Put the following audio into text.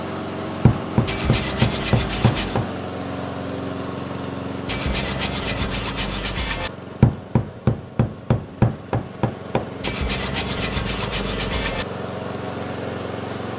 (no speech)